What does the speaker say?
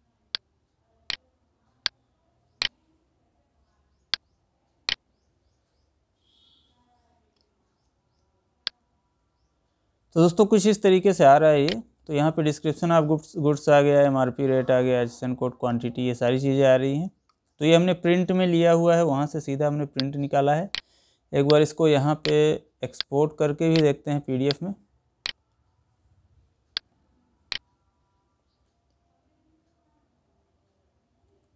तो दोस्तों कुछ इस तरीके से आ रहा है ये। तो यहाँ पे डिस्क्रिप्शन ऑफ गुड्स आ गया, MRP रेट आ गया, HSN कोड, क्वांटिटी, ये सारी चीज़ें आ रही हैं। तो ये हमने प्रिंट में लिया हुआ है, वहाँ से सीधा हमने प्रिंट निकाला है। एक बार इसको यहाँ पे एक्सपोर्ट करके भी देखते हैं PDF में।